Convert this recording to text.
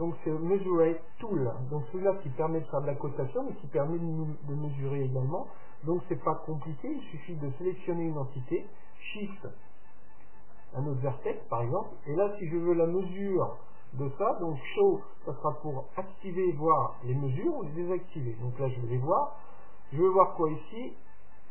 Donc c'est Mesurate Tool, donc celui-là qui permet de faire de la cotation, mais qui permet de mesurer également. Donc c'est pas compliqué, il suffit de sélectionner une entité, Shift, un autre vertex par exemple, et là si je veux la mesure de ça, donc Show, ça sera pour activer et voir les mesures ou les désactiver. Donc là je vais les voir. Je vais voir quoi ici?